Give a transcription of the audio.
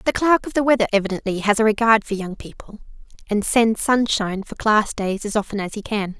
The Clerk of the Weather evidently has a regard for young people, and sends sunshine for class days as often as he can.